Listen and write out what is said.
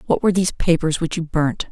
What were these papers which you burnt?